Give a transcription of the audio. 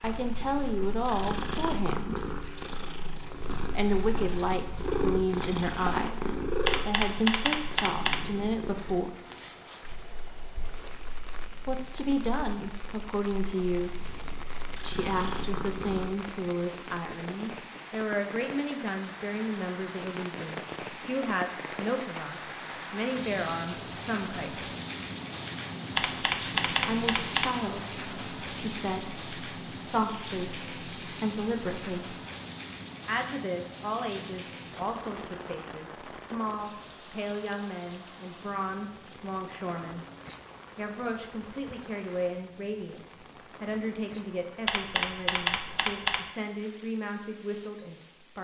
I can tell you it all beforehand." And a wicked light gleamed in her eyes that had been so soft a minute before. "What's to be done, according to you?" she asked with the same foolish irony. There were a great many guns bearing the numbers of the legion, few hats, no cravats, many bare arms, some pikes. "I'm with the child," she said, softly and deliberately. Add to this all ages, all sorts of faces, small, pale young men, and bronzed longshoremen. Gavroche, completely carried away and radiant, had undertaken to get everything ready. He descended, remounted, whistled, and